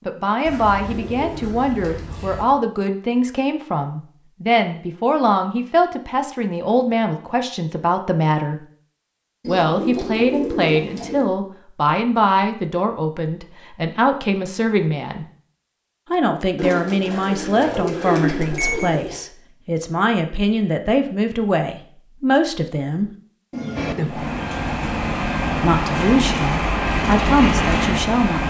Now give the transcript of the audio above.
But by and by he began to wonder where all the good things came from. Then before long he fell to pestering the old man with questions about the matter. Well, he played and played until by and by the door opened, and out came a serving man. "I don't think there are many mice left on Farmer Green's place. It's my opinion that they've moved away, most of them. Not to lose you, I promise that you shall not